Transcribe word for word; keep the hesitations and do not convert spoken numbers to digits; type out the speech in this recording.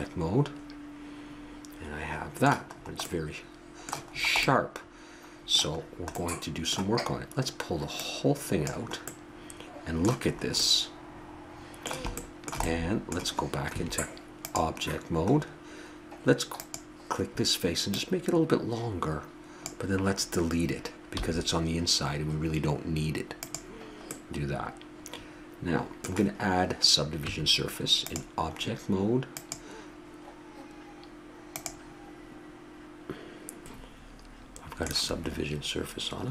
mode, and I have that. It's very sharp. So we're going to do some work on it. Let's pull the whole thing out and look at this. And let's go back into object mode. Let's click this face and just make it a little bit longer, but then let's delete it because it's on the inside and we really don't need it. Do that. Now I'm going to add subdivision surface in object mode. I've got a subdivision surface on it.